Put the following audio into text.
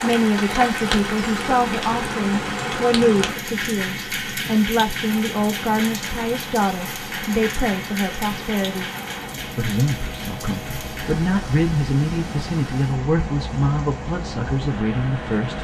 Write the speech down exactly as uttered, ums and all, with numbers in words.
Many of the townspeople who saw her offering were moved to tears, and blessing the old gardener's pious daughter, they prayed for her prosperity. But his own personal comfort would not rid his immediate vicinity of a worthless mob of bloodsuckers awaiting the first